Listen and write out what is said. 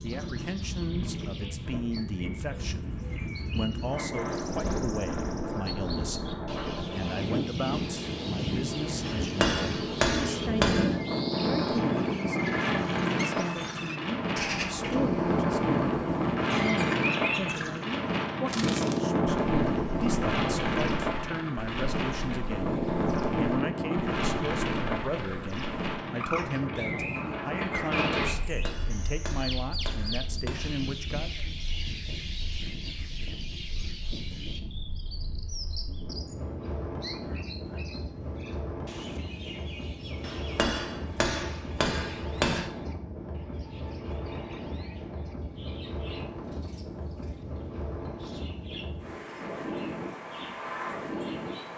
The apprehensions of its being the infection went also quite away with my illness, and I went about my business as usual. Miss Nightingale, very pleased by this letter to you, story which is now finally percolating, what message will she give you? These thoughts quite turned my resolutions again, and when I came to discourse with my brother again, I told him that I inclined to stay and take my lot in that station in which God